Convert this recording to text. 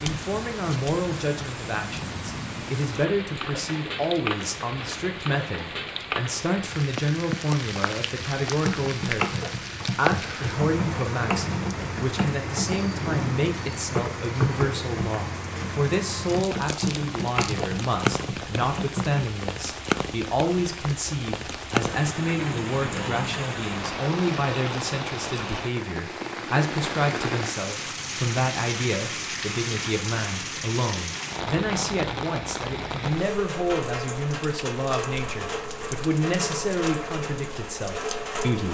informing our moral judgment of actions, it is better to proceed always on the strict method, and start from the general formula of the categorical imperative, act according to a maxim, which can at the same time make itself a universal law. For this sole absolute lawgiver must, notwithstanding this, be always conceived as estimating the worth of rational beings only by their disinterested behaviour, as prescribed to themselves from that idea, the dignity of man, alone. Then I see at once that it could never hold as a universal law of nature, but would necessarily contradict itself. Duty.